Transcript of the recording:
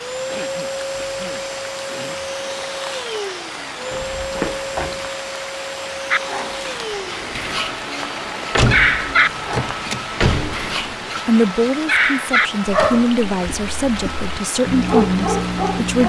And the boldest conceptions of human device are subjected to certain forms which were